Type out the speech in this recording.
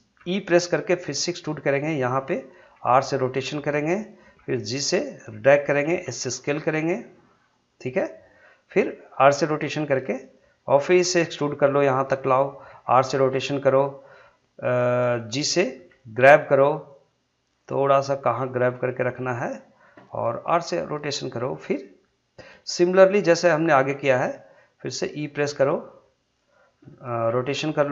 ई press करके फिर से एक्सट्रूड करेंगे, यहाँ पे आर से रोटेशन करेंगे, फिर जी से ड्रैग करेंगे, एस से स्केल करेंगे, ठीक है। फिर आर से रोटेशन करके और फिर इसे एक्सट्रूड कर लो, यहाँ तक लाओ, आर से रोटेशन करो, जी से ग्रैब करो, थोड़ा सा कहाँ ग्रैब करके रखना है, और आर से रोटेशन करो। फिर सिमिलरली जैसे हमने आगे किया है, फिर से ई प्रेस करो, रोटेशन कर लो।